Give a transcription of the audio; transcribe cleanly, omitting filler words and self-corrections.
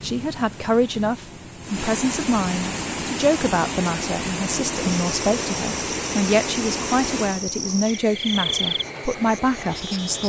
She had had courage enough and presence of mind to joke about the matter when her sister-in-law spoke to her, and yet she was quite aware that it was no joking matter, put my back up against